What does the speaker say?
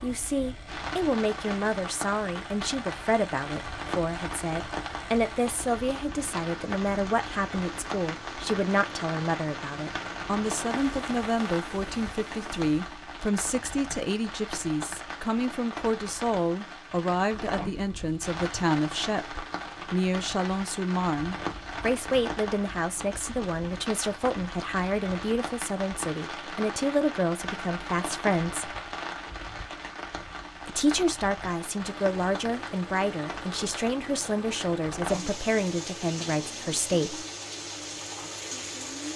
"You see, it will make your mother sorry, and she will fret about it," Flora had said, and at this Sylvia had decided that no matter what happened at school, she would not tell her mother about it. On the 7th of November, 1453, from 60 to 80 gypsies, coming from Court de Sol, arrived at the entrance of the town of Cheppe, near Chalon-sur-Marne. Grace Waite lived in the house next to the one which Mr. Fulton had hired in a beautiful southern city, and the two little girls had become fast friends. The teacher's dark eyes seemed to grow larger and brighter, and she strained her slender shoulders as if preparing to defend the rights of her state.